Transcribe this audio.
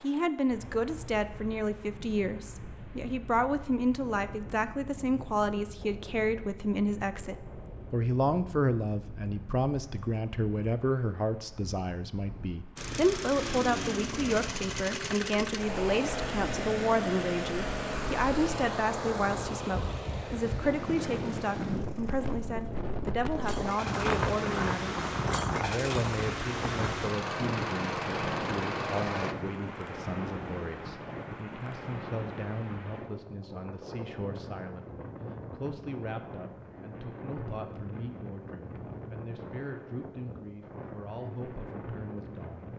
He had been as good as dead for nearly 50 years, yet he brought with him into life exactly the same qualities he had carried with him in his exit. For he longed for her love, and he promised to grant her whatever her heart's desires might be. Then Philip pulled out the weekly York paper and began to read the latest accounts of the war then raging. He eyed him steadfastly whilst he smoked, as if critically taking stock of me, and presently said, "The devil hath an odd way of ordering matters." There, when they had taken their fill of feeding drink, they set to work all night waiting for the sons of Boreas. They cast themselves down in helplessness on the seashore silently, closely wrapped up, and took no thought for meat nor drink, and their spirit drooped in grief, for all hope of return was gone.